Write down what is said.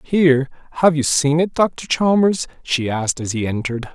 "Here, have you seen it, Dr. Chalmers?" she asked as he entered.